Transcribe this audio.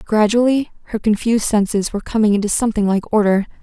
Gradually, her confused senses were coming into something like order.